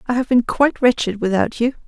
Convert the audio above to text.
I have been quite wretched without you.